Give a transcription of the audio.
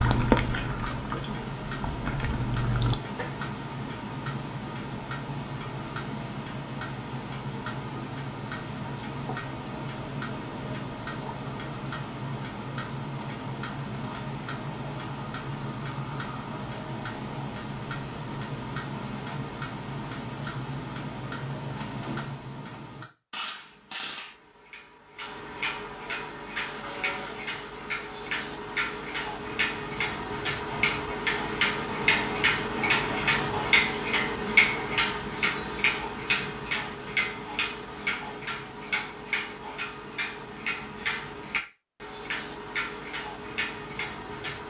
(no speech)